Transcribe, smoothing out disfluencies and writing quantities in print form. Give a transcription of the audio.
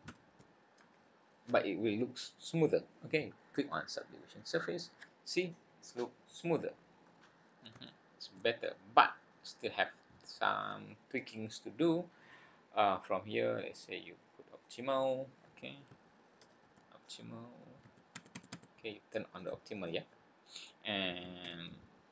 but it will look smoother. Okay, click on subdivision surface. See, it's look smoother. It's better, but still have some tweakings to do. From here, let's say you put optimal. Okay, optimal. Okay, turn on the optimal, yeah, and